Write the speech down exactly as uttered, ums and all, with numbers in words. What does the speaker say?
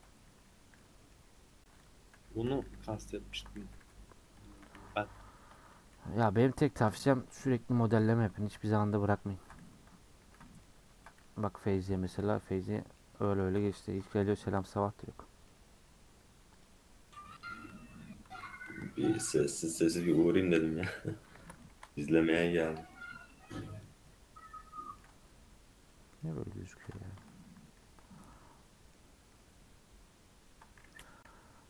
Bunu kastetmiştim ben. Ya benim tek tavsiyem sürekli modelleme yapın. Hiçbir zaman da bırakmayın. Bak Feyzi'ye mesela. Feyzi öyle öyle geçti. Hiç geliyor selam sabah da yok. Bir sessiz sessiz bir uğrayayım dedim ya. İzlemeye geldim. Ne böyle gözüküyor ya?